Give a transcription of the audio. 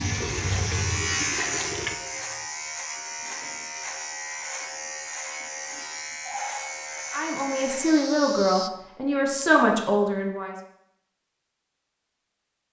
I am only a silly little girl, and you are so much older and wiser.